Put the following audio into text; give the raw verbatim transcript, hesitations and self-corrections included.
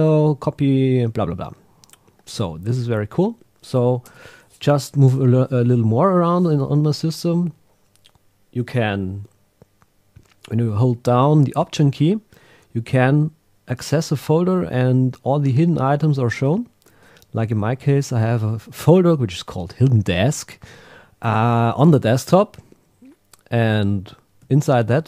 So copy, blah, blah, blah. So this is very cool. So just move a, a little more around in, on the system. You can, when you hold down the Option key, you can access a folder and all the hidden items are shown. Like in my case, I have a folder which is called Hidden Desk uh, on the desktop, and inside that